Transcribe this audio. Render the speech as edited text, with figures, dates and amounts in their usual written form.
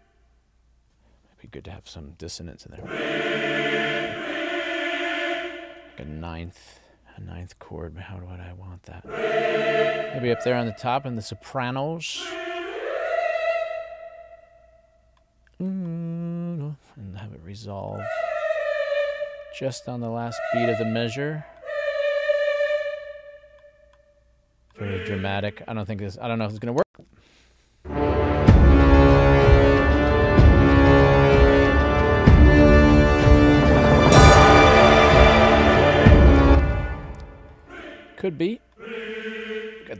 It'd be good to have some dissonance in there. Like a ninth chord, but how would I want that? Maybe up there on the top in the sopranos. And have it resolve just on the last beat of the measure. Very dramatic. I don't know if it's gonna work. Could be. Got